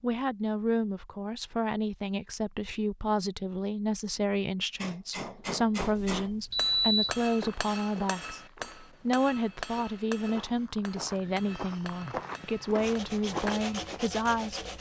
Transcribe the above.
We had no room, of course, for anything except a few positively necessary instruments, some provisions, and the clothes upon our backs. No one had thought of even attempting to save anything more. It gets way into his brain, his eyes,